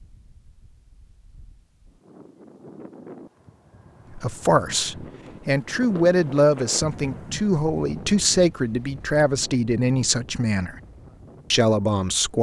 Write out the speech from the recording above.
A farce. And true wedded love is something too holy, too sacred to be travestied in any such manner. Shallabam squawked.